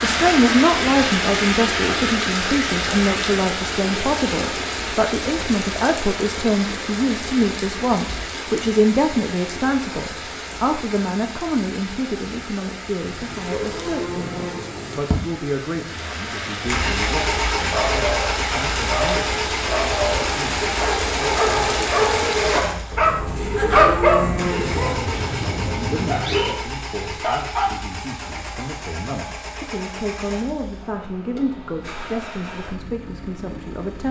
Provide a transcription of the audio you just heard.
The strain is not lightened as industrial efficiency increases and makes a lighter strain possible, but the increment of output is turned to use to meet this want, which is indefinitely expansible, after the manner commonly imputed in economic theory to higher austerity. But it will be a great one if we give the Cities take on more of the fashion given to goods destined for the conspicuous consumption of a